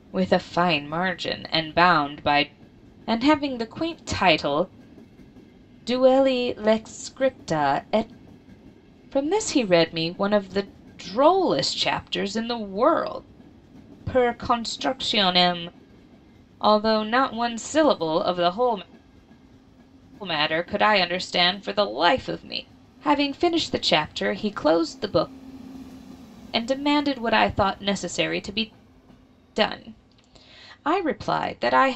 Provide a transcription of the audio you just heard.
with a fine margin, and bound by, and having the quaint title Duelli Lex Scripta et. From this he read me one of the drollest chapters in the world, per constructionem, although not one syllable of the whole matter could I understand for the life of me. Having finished the chapter, he closed the book and demanded what I thought necessary to be done. I replied that I